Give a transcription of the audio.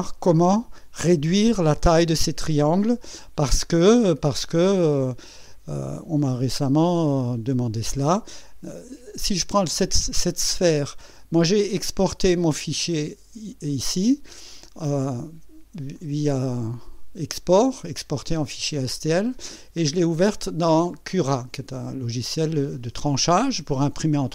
comment réduire la taille de ces triangles parce que on m'a récemment demandé cela. Si je prends cette sphère, moi j'ai exporté mon fichier ici via exporté en fichier STL, et je l'ai ouverte dans Cura, qui est un logiciel de tranchage pour imprimer en